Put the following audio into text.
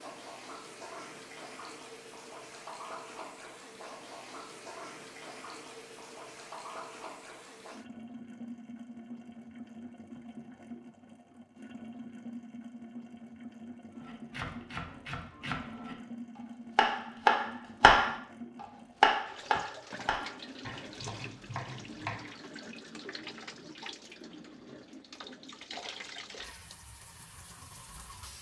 (no speech)